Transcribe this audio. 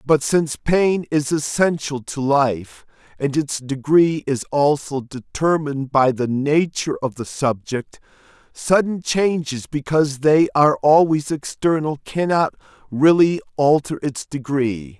But since pain is essential to life, and its degree is also determined by the nature of the subject, sudden changes, because they are always external, cannot really alter its degree.